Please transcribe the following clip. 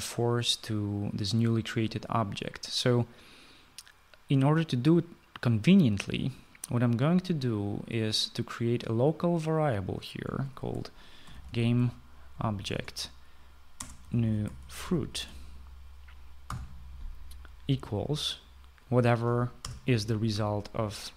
force to this newly created object. So in order to do it conveniently, what I'm going to do is to create a local variable here called game object new fruit equals whatever is the result of